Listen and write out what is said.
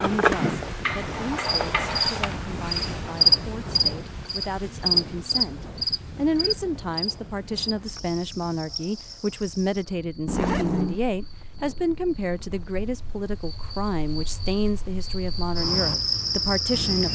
unjust that 3 states should have combined to provide a 4th state without its own consent. And in recent times, the partition of the Spanish monarchy, which was meditated in 1698, has been compared to the greatest political crime which stains the history of modern Europe, the partition of